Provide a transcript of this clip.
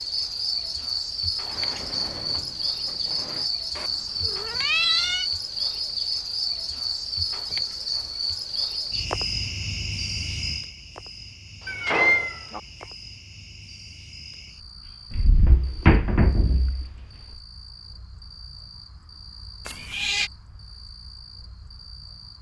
(no speech)